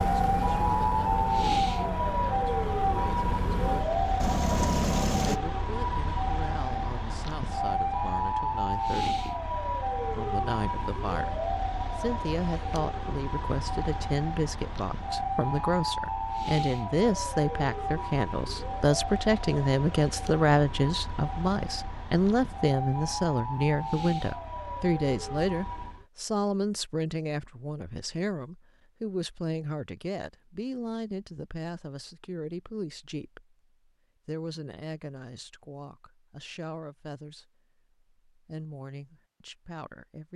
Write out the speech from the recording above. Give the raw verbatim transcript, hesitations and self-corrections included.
Cynthia had thoughtfully requested a tin biscuit box from the grocer, and in this they packed their candles, thus protecting them against the ravages of mice, and left them in the cellar near the window. Three days later, Solomon, sprinting after one of his harem, who was playing hard to get, beelined into the path of a security police jeep. There was an agonized squawk, a shower of feathers, and morning powder every